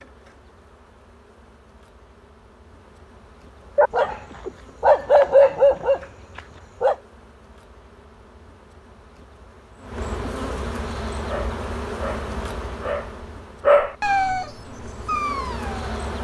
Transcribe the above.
(no speech)